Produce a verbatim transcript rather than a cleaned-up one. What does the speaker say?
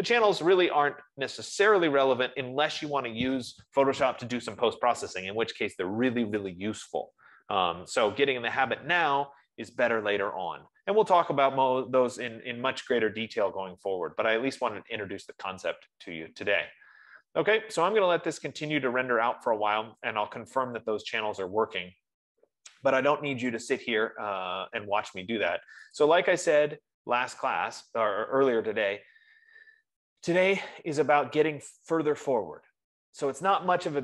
The channels really aren't necessarily relevant unless you want to use Photoshop to do some post-processing, in which case they're really, really useful. Um, so getting in the habit now is better later on. And we'll talk about mo those in, in much greater detail going forward, but I at least wanted to introduce the concept to you today. Okay, so I'm going to let this continue to render out for a while, and I'll confirm that those channels are working. But I don't need you to sit here uh, and watch me do that. So like I said last class, or earlier today, today is about getting further forward. So it's not much of a